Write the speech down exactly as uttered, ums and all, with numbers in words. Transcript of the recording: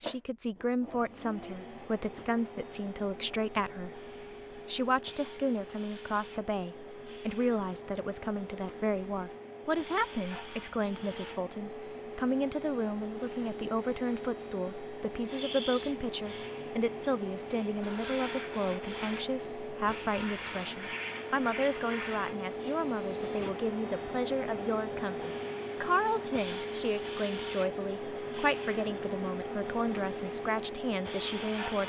She could see grim Fort Sumter, with its guns that seemed to look straight at her. She watched a schooner coming across the bay, and realized that it was coming to that very wharf. "What has happened?" exclaimed Missus Fulton, coming into the room and looking at the overturned footstool, the pieces of the broken pitcher, and at Sylvia standing in the middle of the floor with an anxious, half-frightened expression. "My mother is going to write and ask your mothers if they will give me the pleasure of your company." "Carlton!" she exclaimed joyfully, quite forgetting for the moment her torn dress and scratched hands as she ran toward